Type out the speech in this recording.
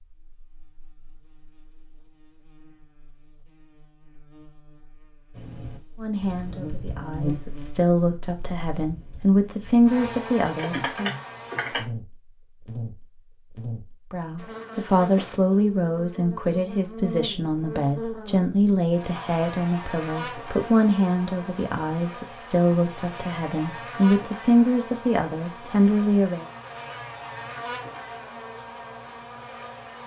One hand over the eyes that still looked up to heaven, and with the fingers of the other, brow. The father slowly rose and quitted his position on the bed, gently laid the head on the pillow, put one hand over the eyes that still looked up to heaven, and with the fingers of the other tenderly erased